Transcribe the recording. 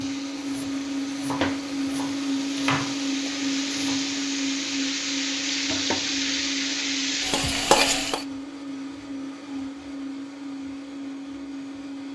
(no speech)